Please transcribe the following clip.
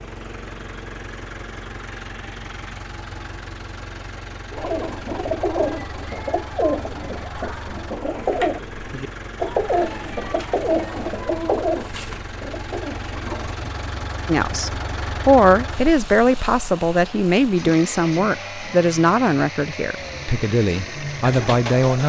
Else. Or it is barely possible that he may be doing some work that is not on record here. Piccadilly, either by day or night.